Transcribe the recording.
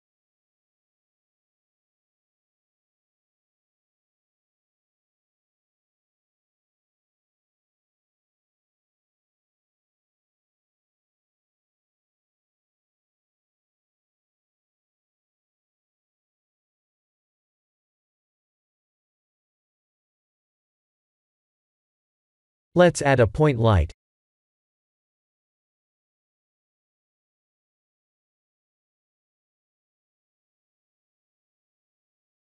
Let's add a point light.